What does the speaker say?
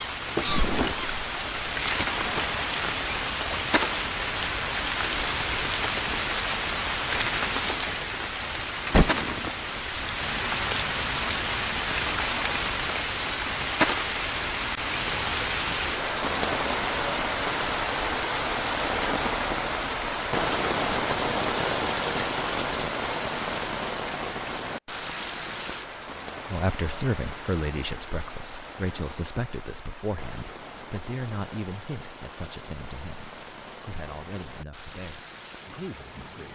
After serving her ladyship's breakfast, Rachel suspected this beforehand, but dare not even hint at such a thing to him, who had already enough to bear. Conclusions, Miss Greer.